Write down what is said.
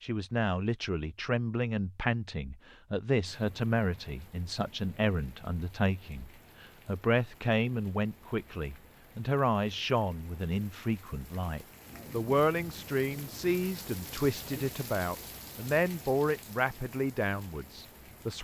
She was now literally trembling and panting at this her temerity in such an errant undertaking. Her breath came and went quickly, and her eyes shone with an infrequent light. The whirling stream seized and twisted it about, and then bore it rapidly downwards.